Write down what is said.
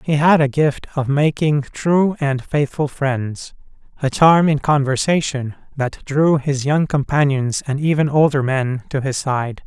He had a gift of making true and faithful friends, a charm in conversation that drew his young companions and even older men to his side.